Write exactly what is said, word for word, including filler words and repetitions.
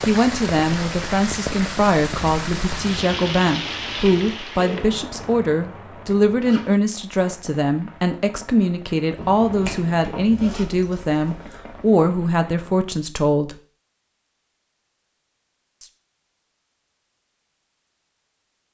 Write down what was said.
He went to them with a Franciscan friar called Le Petit Jacobin, who, by the bishop's order, delivered an earnest address to them, and excommunicated all those who had anything to do with them or who had their fortunes told.